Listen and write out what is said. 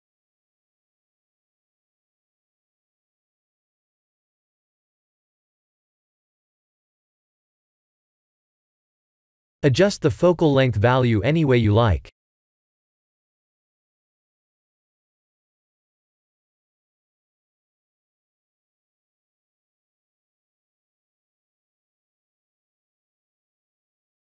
Adjust the focal length value any way you like.